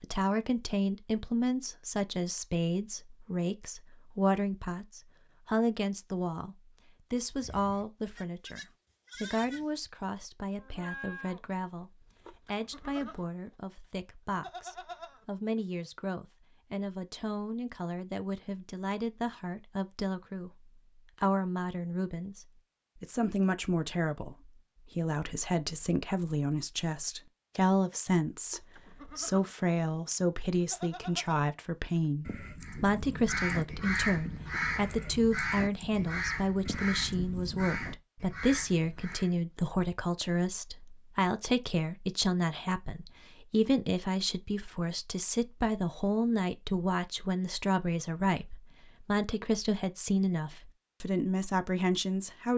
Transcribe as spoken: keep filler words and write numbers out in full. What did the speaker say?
The tower contained implements such as spades, rakes, watering pots, hung against the wall. This was all the furniture. The garden was crossed by a path of red gravel, edged by a border of thick box, of many years' growth, and of a tone and color that would have delighted the heart of Delacroix, our modern Rubens. It's something much more terrible. He allowed his head to sink heavily on his chest. Gall of sense, so frail, so piteously contrived for pain. Monte Cristo looked in turn at the two iron handles by which the machine was worked. But this year, continued the horticulturist, I'll take care it shall not happen, even if I should be forced to sit by the whole night to watch when the strawberries are ripe. Monte Cristo had seen enough. Confident misapprehensions, how